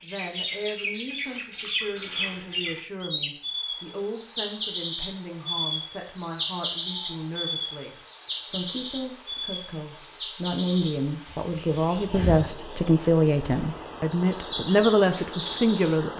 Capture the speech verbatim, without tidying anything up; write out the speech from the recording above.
Then, ere the new sense of security came to reassure me, the old sense of impending harm set my heart leaping nervously. From Quito to Cuzco, not an Indian, what would give all he possessed to conciliate him. I admit that nevertheless it was singular that